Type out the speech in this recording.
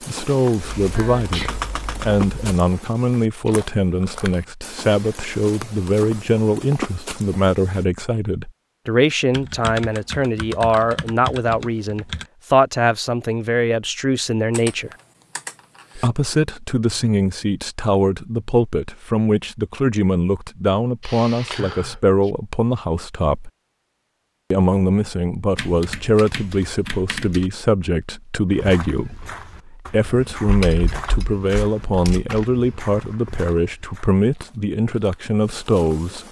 Stoves were provided, and an uncommonly full attendance the next Sabbath showed the very general interest the matter had excited. Duration, time, and eternity are, not without reason, thought to have something very abstruse in their nature. Opposite to the singing seats towered the pulpit, from which the clergyman looked down upon us like a sparrow upon the housetop. Among the missing, but was charitably supposed to be subject to the ague. Efforts were made to prevail upon the elderly part of the parish to permit the introduction of stoves,